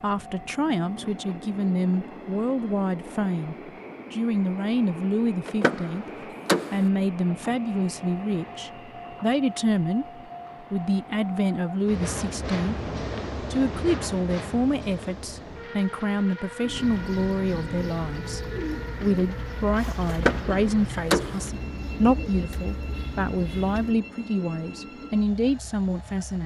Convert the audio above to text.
after triumphs which had given them worldwide fame during the reign of Louis XV and made them fabulously rich, they determined, with the advent of Louis XVI, to eclipse all their former efforts and crown the professional glory of their lives with a bright-eyed, brazen-faced hussy, not beautiful, but with lively, pretty ways, and indeed somewhat fascinating.